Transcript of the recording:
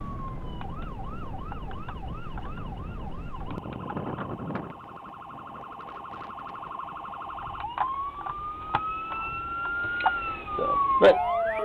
But